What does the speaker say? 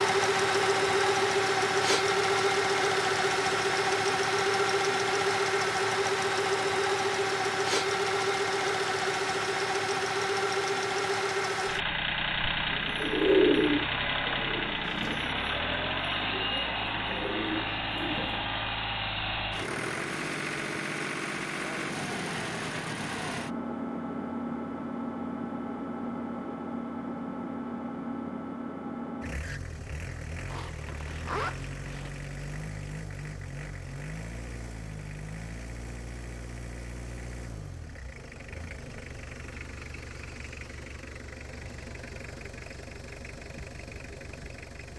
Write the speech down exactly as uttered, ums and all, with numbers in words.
(no speech)